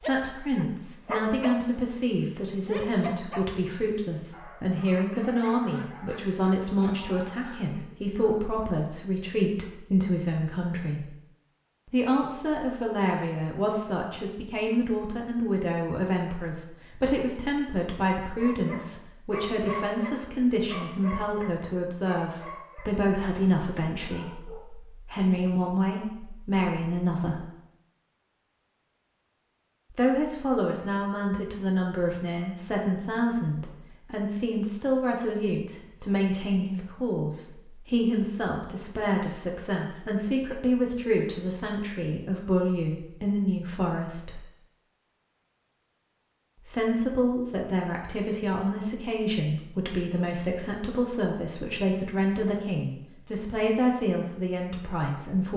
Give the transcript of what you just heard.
That prince now began to perceive that his attempt would be fruitless, and hearing of an army which was on its march to attack him, he thought proper to retreat into his own country. The answer of Valeria was such as became the daughter and widow of emperors, but it was tempered by the prudence which her defenceless condition compelled her to observe. They both had enough eventually, Henry in one way, Mary in another. Though his followers now amounted to the number of near 7,000, and seemed still resolute to maintain his cause, he himself despaired of success, and secretly withdrew to the sanctuary of Beaulieu in the New Forest. Sensible that their activity on this occasion would be the most acceptable service which they could render the king, displayed their zeal for the enterprise and